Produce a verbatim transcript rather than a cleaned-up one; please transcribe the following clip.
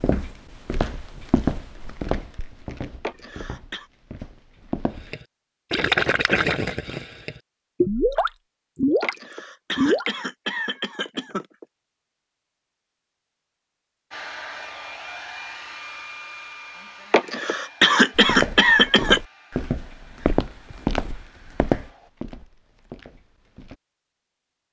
(no speech)